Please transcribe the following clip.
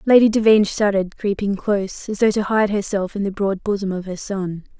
Lady Devine shuddered, creeping close, as though to hide herself in the broad bosom of her son.